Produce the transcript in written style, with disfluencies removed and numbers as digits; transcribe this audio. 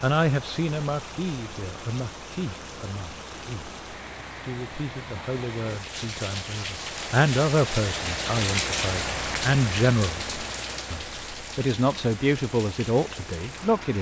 And I have seen a marquise there, a marquis. He repeated the holy word 3 times over. And other persons, I emphasized, and generals. It is not so beautiful as it ought to be. Look, it